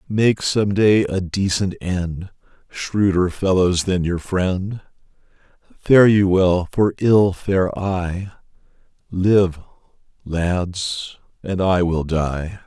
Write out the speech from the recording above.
Make someday a decent end, shrewder fellows than your friend. Fare you well, for ill fare I. Live, lads, and I will die.